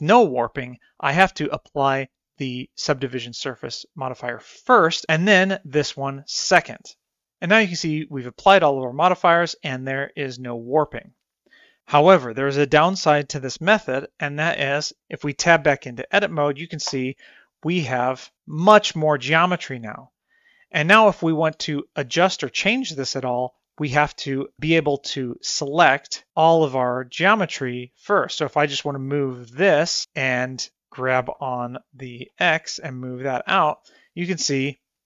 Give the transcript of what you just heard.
no warping, I have to apply the subdivision surface modifier first, and then this one second. And now you can see we've applied all of our modifiers and there is no warping. However, there is a downside to this method, and that is if we tab back into edit mode, you can see we have much more geometry now. And now if we want to adjust or change this at all, we have to be able to select all of our geometry first. So if I just want to move this and grab on the X and move that out, you can see